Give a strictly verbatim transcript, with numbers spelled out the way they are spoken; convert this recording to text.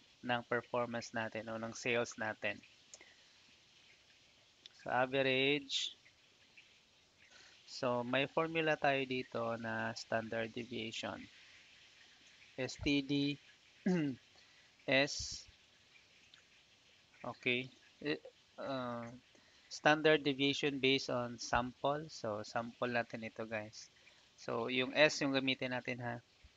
ng performance natin o ng sales natin. So, average. So, may formula tayo dito na standard deviation. S T D S. Okay. Uh, standard deviation based on sample. So, sample natin ito, guys. So, yung S yung gamitin natin, ha.